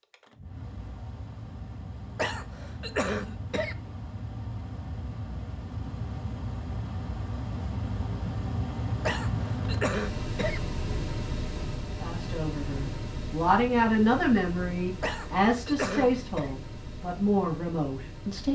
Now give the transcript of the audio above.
Blotting out another memory as distasteful, but more remote.